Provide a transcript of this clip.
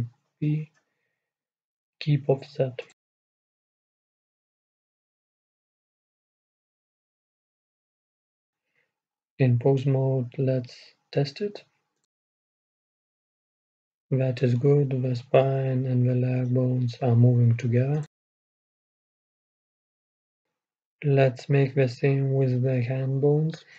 be keep offset. In pose mode, let's test it. That is good, the spine and the leg bones are moving together. Let's make the same with the hand bones.